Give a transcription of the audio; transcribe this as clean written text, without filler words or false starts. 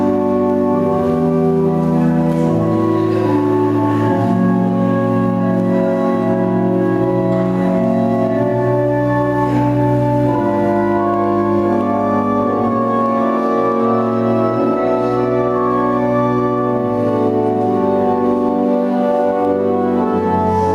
(no speech)